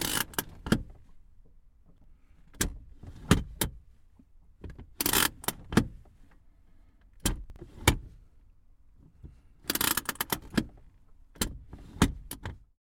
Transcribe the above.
(no speech)